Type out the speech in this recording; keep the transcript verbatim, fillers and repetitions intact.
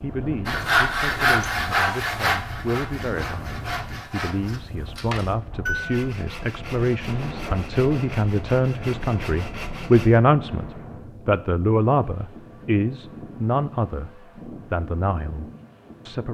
He believes his speculations on this point will be verified. He believes he is strong enough to pursue his explorations until he can return to his country with the announcement that the Lualaba is none other than the Nile. Separation